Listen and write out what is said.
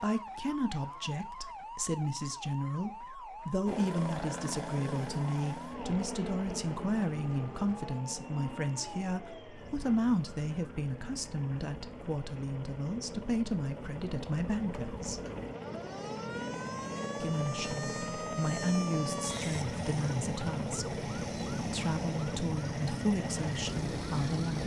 "I cannot object," said Mrs. General, "though even that is disagreeable to me, to Mr. Dorrit's inquiring in confidence of my friends here what amount they have been accustomed at quarterly intervals to pay to my credit at my banker's. My unused strength demands a task. Travel, toil, and full exertion are the last.